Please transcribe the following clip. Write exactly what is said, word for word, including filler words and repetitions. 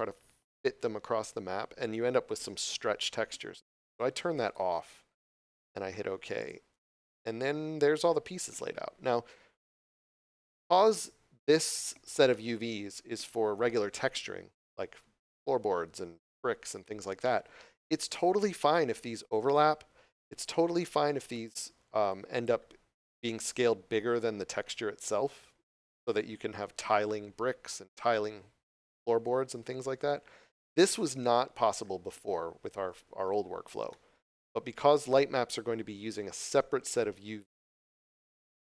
try to fit them across the map, and you end up with some stretched textures. So I turn that off, and I hit OK. And then there's all the pieces laid out. Now, because this set of U Vs is for regular texturing, like floorboards and bricks and things like that, it's totally fine if these overlap. It's totally fine if these um, end up being scaled bigger than the texture itself, so that you can have tiling bricks and tiling floorboards and things like that. This was not possible before with our, our old workflow. But because light maps are going to be using a separate set of U Vs